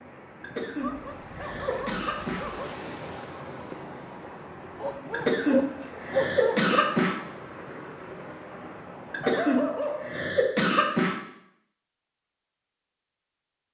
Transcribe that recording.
(no speech)